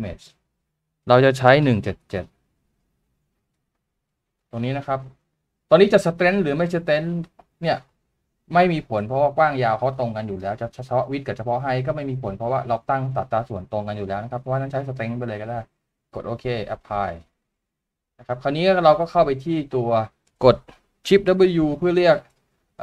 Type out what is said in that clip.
image เราจะใช้177ตรงนี้นะครับตอนนี้จะ strength หรือไม่ strength เนี่ยไม่มีผลเพราะว่ากว้างยาวเขาตรงกันอยู่แล้วจะเฉพาะ width กับเฉพาะ height ก็ไม่มีผลเพราะว่าเราตั้งอัตราส่วนตรงกันอยู่แล้วนะครับเพราะว่านั้นใช้ strength ไปเลยก็ได้กดโอเค apply นะครับคราวนี้เราก็เข้าไปที่ตัวกด Shift W เพื่อเรียก